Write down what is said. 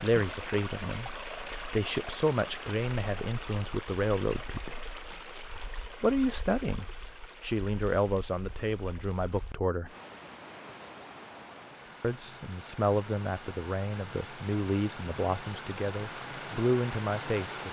Larry's afraid of them. They ship so much grain they have influence with the railroad people. What are you studying? She leaned her elbows on the table and drew my book toward her. Birds and the smell of them after the rain of the new leaves and the blossoms together blew into my face with